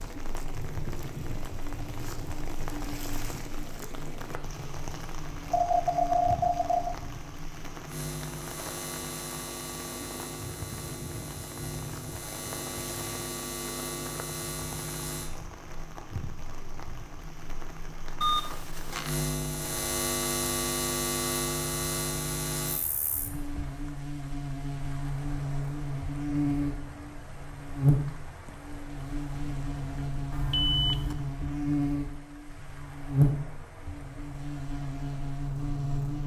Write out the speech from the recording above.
(no speech)